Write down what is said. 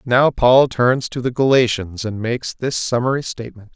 Now Paul turns to the Galatians and makes this summary statement.